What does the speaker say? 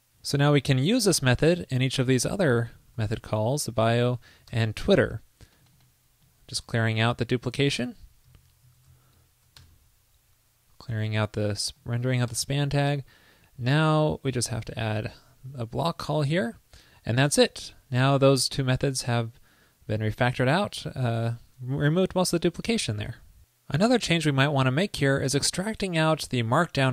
So now we can use this method in each of these other method calls, the bio and Twitter. Just clearing out the duplication, clearing out the rendering of the span tag. Now we just have to add a block call here, and that's it. Now those two methods have been refactored out, removed most of the duplication there. Another change we might want to make here is extracting out the markdown